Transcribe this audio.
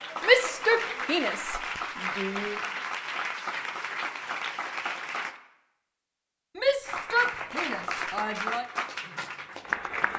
Mr. Penis. Mr. Penis, I'd like...